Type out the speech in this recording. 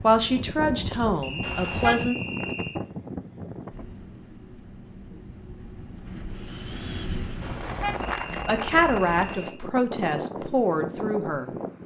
While she trudged home, a pleasant cataract of protest poured through her.